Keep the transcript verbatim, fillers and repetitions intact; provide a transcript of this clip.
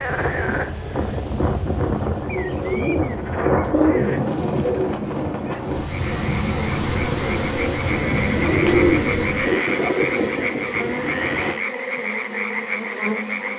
(no speech)